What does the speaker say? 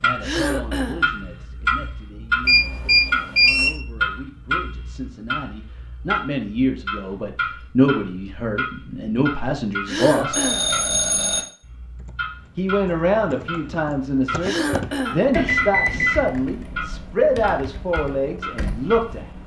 Now, the hell on the collision that connected a Union Station over a weak bridge at Cincinnati not many years ago, but nobody hurt and no passengers lost. He went around a few times in a circle, then he stopped suddenly, spread out his forelegs, and looked at me.